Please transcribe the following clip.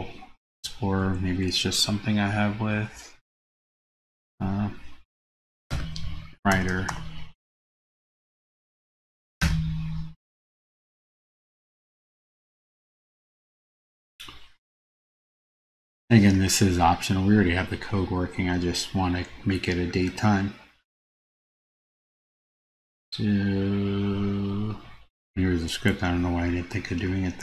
Or maybe it's just something I have with writer. Again, this is optional. We already have the code working. I just want to make it a date time. So here's the script. I don't know why I didn't think of doing it.